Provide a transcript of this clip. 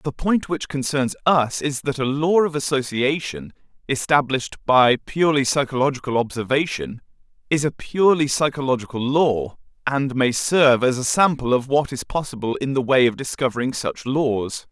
The point which concerns us is that a law of association, established by purely psychological observation, is a purely psychological law and may serve as a sample of what is possible in the way of discovering such laws.